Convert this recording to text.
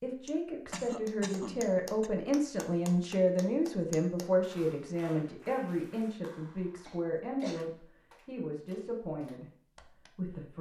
If Jake expected her to tear it open instantly and share the news with him before she had examined every inch of the big square envelope, he was disappointed. With the